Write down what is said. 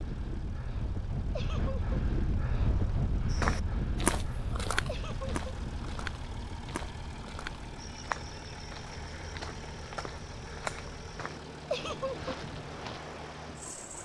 (no speech)